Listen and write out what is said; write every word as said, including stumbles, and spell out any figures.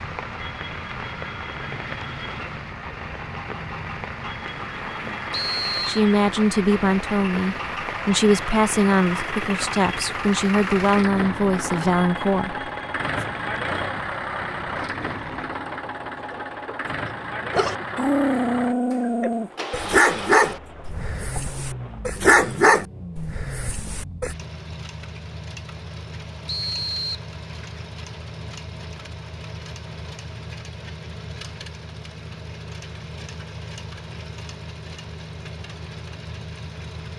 She imagined to be Montoni, and she was passing on with quicker steps when she heard the well-known voice of Valancourt.